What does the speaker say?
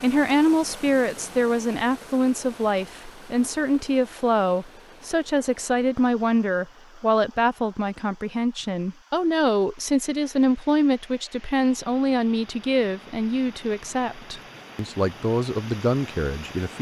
In her animal spirits there was an affluence of life, and certainty of flow, such as excited my wonder, while it baffled my comprehension. Oh no, since it is an employment which depends only on me to give, and you to accept. Like those of the gun carriage in a